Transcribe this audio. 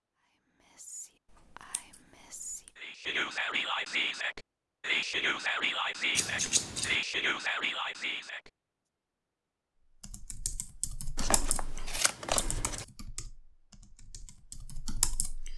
(no speech)